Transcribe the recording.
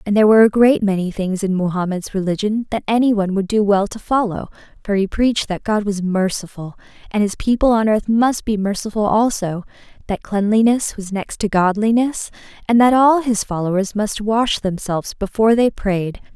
And there were a great many things in Muhammad's religion that anyone would do well to follow, for he preached that God was merciful, and his people on earth must be merciful also, that cleanliness was next to godliness, and that all his followers must wash themselves before they prayed,